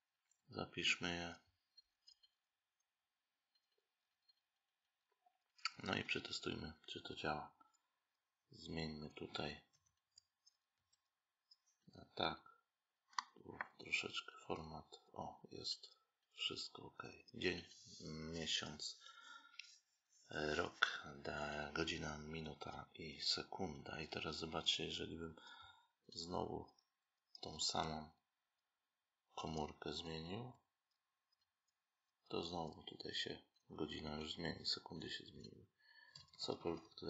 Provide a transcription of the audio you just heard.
Zapiszmy je. No i przetestujmy, czy to działa. Zmieńmy tutaj na tak. Tu troszeczkę format. O, jest wszystko ok. Dzień, miesiąc, rok, godzina, minuta i sekunda. I teraz zobaczcie, jeżeli bym znowu tą samą komórkę zmienił, to znowu tutaj się godzina już zmieni, sekundy się zmieniły. Cokolwiek tutaj